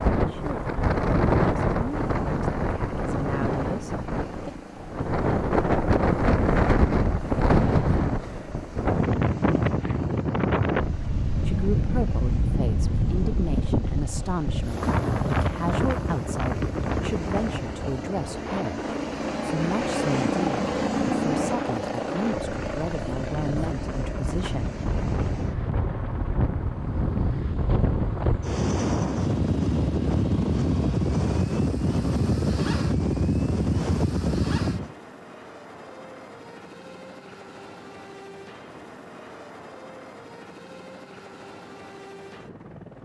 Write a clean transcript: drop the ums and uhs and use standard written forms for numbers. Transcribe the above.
She grew purple in the face with indignation and astonishment that a casual outsider should venture to address her, so much so indeed that for a second I almost regretted my well-meant interposition.